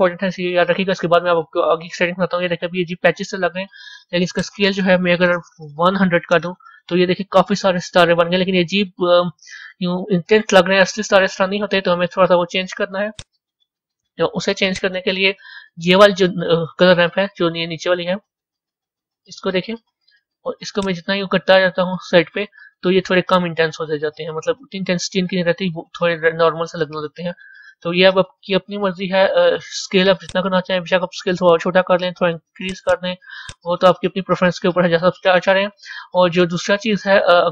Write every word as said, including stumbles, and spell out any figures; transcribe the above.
Important है, इसे याद रखिएगा। इसके बाद मैं आपको आगे की सेटिंग बताता हूँ। ये देखिए अभी ये जी पैचेस से लग रहे हैं, लेकिन इसका स्केल जो है मैं अगर हंड्रेड कर दूं तो ये देखिए काफी सारे सितारे बन गए, लेकिन ये जी यूं इंटेंस लग रहे हैं, असली सितारे इस तरह नहीं होते, तो हमें थोड़ा सा वो चेंज करना है। तो उसे चेंज करने के लिए ये वाली जो कलर रैंप है जो नीचे वाली है, इसको देखें, और इसको मैं जितना यूं करता जाता हूँ साइड पे, तो ये थोड़े कम इंटेंस हो जाते हैं, मतलब इंटेंसिटी इनकी नहीं रहती, वो थोड़े नॉर्मल से लगने लगते हैं। तो ये अब आपकी अपनी मर्जी है, स्केल आप जितना करना चाहें, बेशक आप स्केल थोड़ा छोटा कर लें, थोड़ा इंक्रीज कर दें, वो तो आपकी अपनी प्रेफरेंस के ऊपर है, जैसा आप चाह रहे हैं। और जो दूसरा चीज़ है,